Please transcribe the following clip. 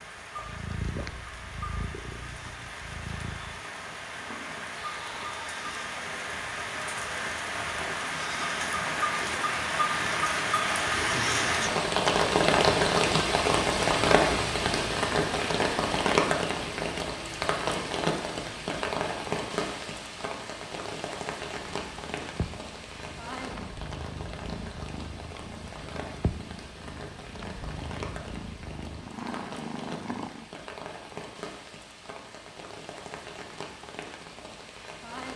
(no speech)